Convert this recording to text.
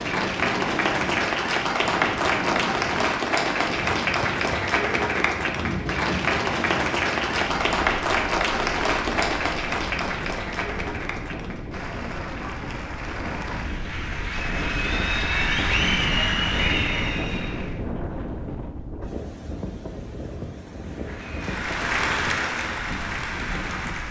(no speech)